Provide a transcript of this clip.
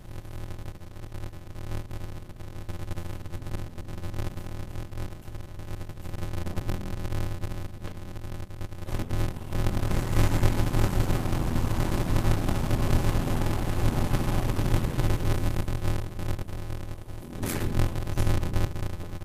(no speech)